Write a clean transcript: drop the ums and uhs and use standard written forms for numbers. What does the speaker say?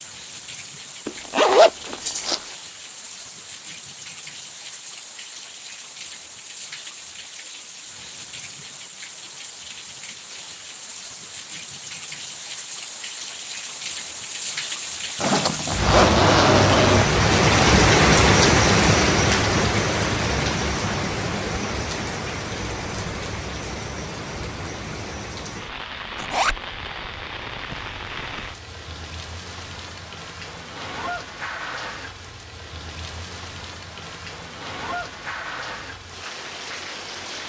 (no speech)